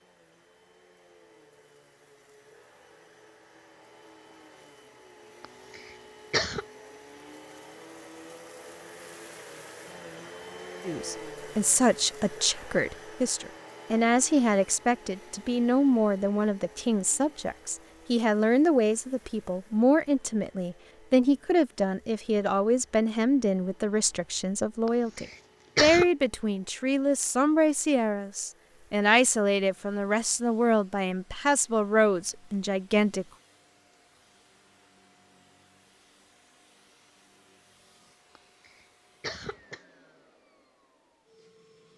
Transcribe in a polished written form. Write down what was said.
In such a checkered history. And as he had expected to be no more than one of the king's subjects, he had learned the ways of the people more intimately than he could have done if he had always been hemmed in with the restrictions of loyalty. Buried between treeless sombre sierras, and isolated from the rest of the world by impassable roads and gigantic